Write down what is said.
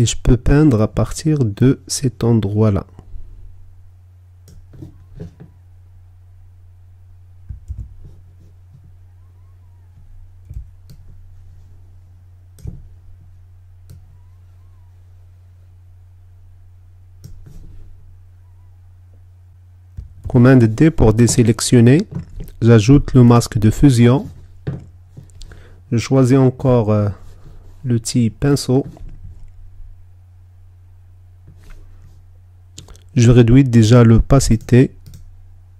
Et je peux peindre à partir de cet endroit-là. Commande D pour désélectionner. J'ajoute le masque de fusion. Je choisis encore l'outil pinceau. Je réduis déjà l'opacité